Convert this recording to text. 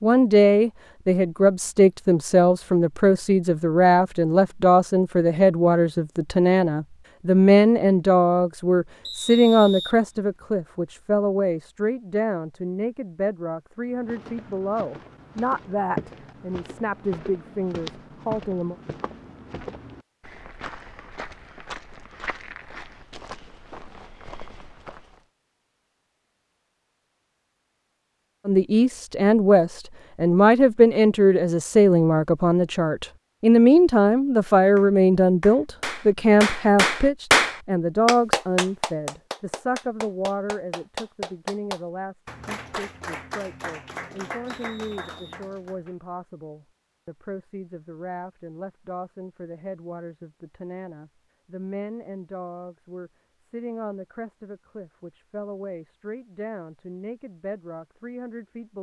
One day, they had grub-staked themselves from the proceeds of the raft and left Dawson for the headwaters of the Tanana. The men and dogs were sitting on the crest of a cliff which fell away straight down to naked bedrock 300 feet below. "Not that!" and he snapped his big fingers, halting them. On the east and west, and might have been entered as a sailing mark upon the chart. In the meantime, the fire remained unbuilt, the camp half-pitched, and the dogs unfed. The suck of the water as it took the beginning of the last fish was frightful, and Thornton knew that the shore was impossible. The proceeds of the raft and left Dawson for the headwaters of the Tanana. The men and dogs were sitting on the crest of a cliff which fell away straight down to naked bedrock 300 feet below.